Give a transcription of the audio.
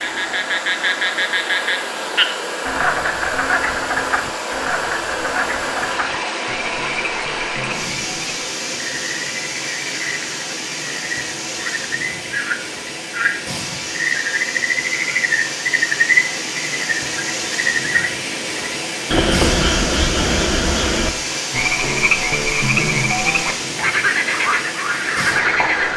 (no speech)